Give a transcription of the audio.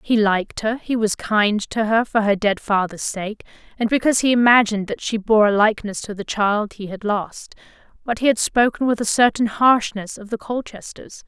He liked her, he was kind to her for her dead father's sake, and because he imagined that she bore a likeness to the child he had lost, but he had spoken with a certain harshness of the Colchesters.